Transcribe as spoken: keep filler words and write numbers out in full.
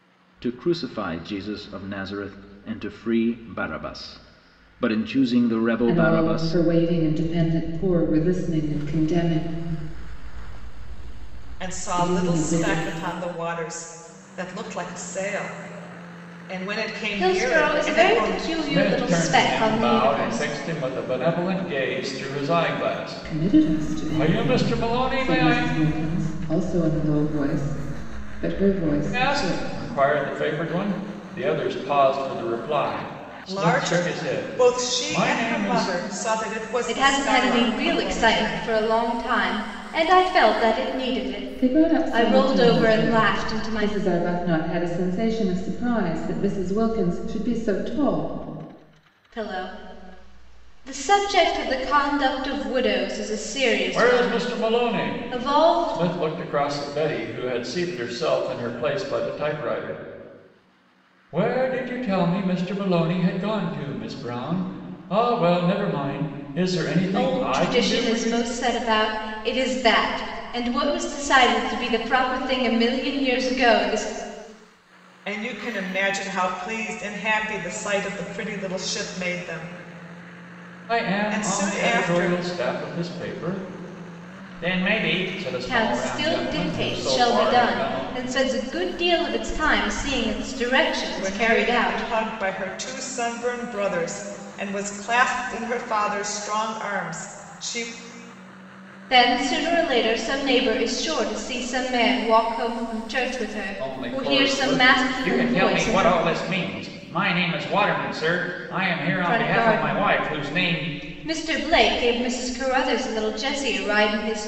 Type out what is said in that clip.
to crucify Jesus of Nazareth and to free Barabbas. But in choosing the rebel and Barabbas, all pervading and dependent poor were listening and condemning, and saw a little speck upon the waters that looked like a sail. And when it came near, Hillsborough is a very peculiar little speck on the universe. And fixed him with a benevolent gaze through his eyeglass. Committed us to him. Are you Mister Maloney, may I? Also in a low voice, but her voice. Yes, inquired the favored one. The others paused for the reply. Large shook his head. Both she My and her mother saw that it was. It hasn't had any real excitement for a long time, and I felt that it needed it. They got up I rolled over and laughed into my... Missus Arbuthnot had a sensation of surprise that Missus Wilkins should be so tall. Pillow. The subject of the conduct of widows is a serious Where one. Where is Mister Maloney? Evolved... Smith looked across at Betty, who had seated herself in her place by the typewriter. Where did you tell me Mister Maloney had gone to, Miss Brown? Ah, well, never mind. Is there anything Old I tradition is most said about, it is that, and what was decided to be the proper thing a million years ago is... And you can imagine how pleased and happy the sight of the pretty little ship made them. I am and soon on the editorial after... staff of this paper. Then maybe, said a small Count still dictates so shall be done, and spends a good deal of its time seeing its directions when carried out. Hugged by her two sunburned brothers, and was clasped in her father's strong arms, she... Then, sooner or later, some neighbor is sure to see some man walk home from church with her, Only who hears some masculine voice. You can tell me what all this means. My name is Waterman, sir. I am here on behalf of my wife, whose name... Mister Blake gave Missus Carruthers and little Jessie a ride in his